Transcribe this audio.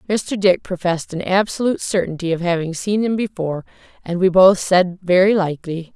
Mr. Dick professed an absolute certainty of having seen him before, and we both said very likely.